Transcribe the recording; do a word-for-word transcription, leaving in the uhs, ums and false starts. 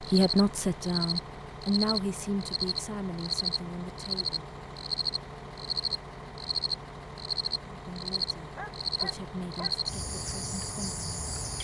He had not sat down, and now he seemed to be examining something on the table. A letter which had made him forget the present company.